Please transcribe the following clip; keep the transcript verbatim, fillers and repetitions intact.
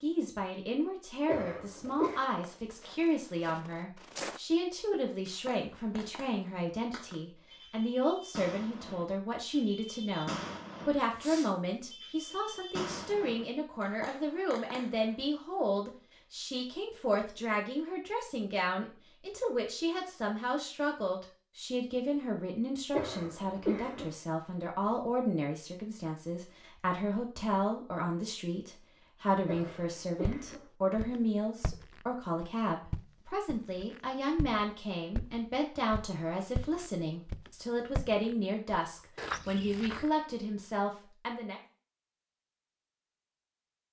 Seized by an inward terror, the small eyes fixed curiously on her, she intuitively shrank from betraying her identity, and the old servant had told her what she needed to know. But after a moment, he saw something stirring in a corner of the room, and then, behold, she came forth dragging her dressing gown, into which she had somehow struggled. She had given her written instructions how to conduct herself under all ordinary circumstances, at her hotel or on the street, how to ring for a servant, order her meals, or call a cab. Presently, a young man came and bent down to her as if listening, till it was getting near dusk, when he recollected himself, and the next